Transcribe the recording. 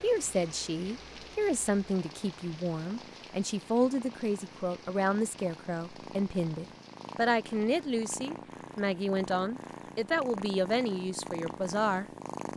"Here," said she, "here is something to keep you warm," and she folded the crazy quilt around the Scarecrow and pinned it. "But I can knit, Lucy," Maggie went on, "if that will be of any use for your bazaar."